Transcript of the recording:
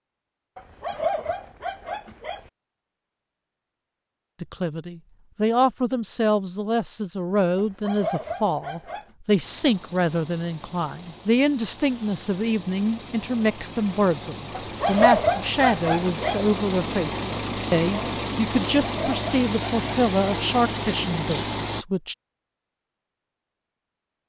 Declivity. They offer themselves less as a road than as a fall; they sink rather than incline. The indistinctness of evening intermixed and blurred them. The mask of shadow was over their faces. You could just perceive the flotilla of shark fishing boats which